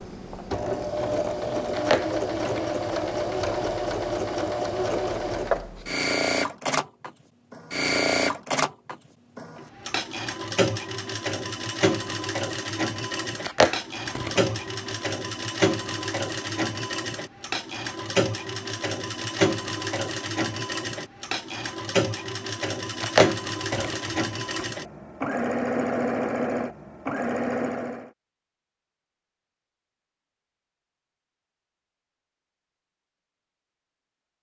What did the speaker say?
(no speech)